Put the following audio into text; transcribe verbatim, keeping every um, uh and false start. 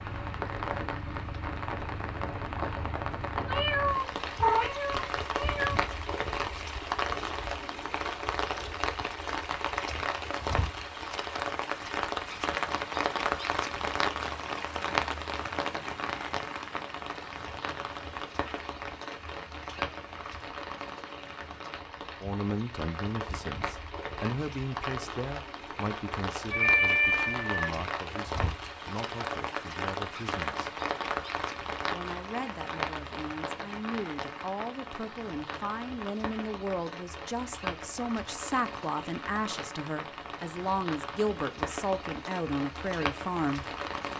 Ornament and munificence, and her being placed there might be considered as a peculiar mark of respect not offered to the other prisoners. When I read that letter of Anne's, I knew that all the purple and fine linen in the world was just like so much sackcloth and ashes to her, as long as Gilbert was sulking out on a prairie farm.